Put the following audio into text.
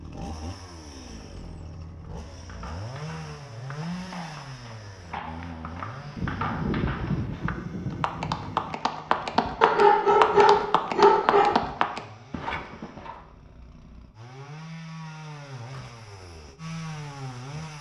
(no speech)